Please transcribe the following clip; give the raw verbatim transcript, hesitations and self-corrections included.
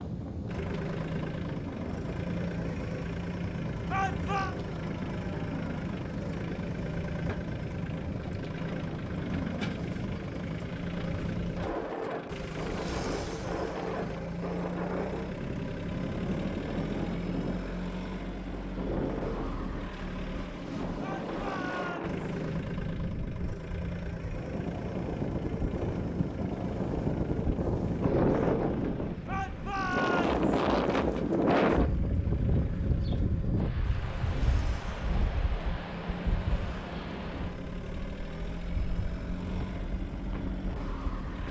(no speech)